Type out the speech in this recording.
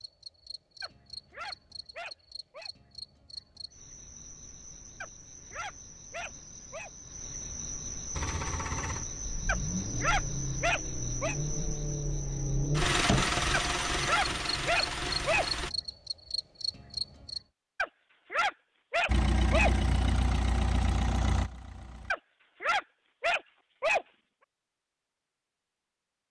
(no speech)